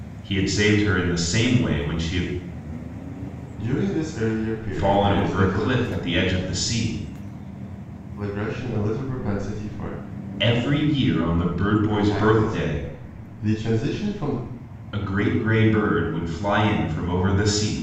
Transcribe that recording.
He had saved her in the same way when she had during this earlier period, fallen over a cliff at the edge of the sea. With Russian a little propensity for it. Every year on the bird boy's birthday, the transition from a great gray bird would fly in from over the sea.